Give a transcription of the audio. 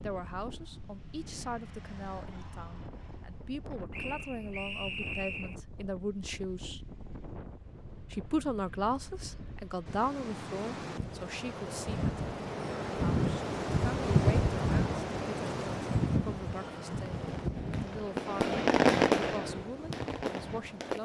There were houses on each side of the canal in the town, and people were clattering along over the pavement in their wooden shoes. She put on her glasses and got down on the floor so she could see better. The family waved their hands to Peter from the breakfast table. A little far away, there was a woman who was washing clothes